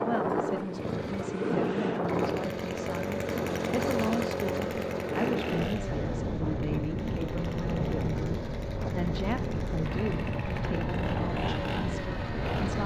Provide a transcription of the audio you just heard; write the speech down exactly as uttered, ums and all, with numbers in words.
Well, said Miss Portman, sitting down and drawing his wife to the side, it's a long story. I wish Bernice had us a little baby, capering around Gutenberg. Then Jack could play do, capering around Chickensky, and stop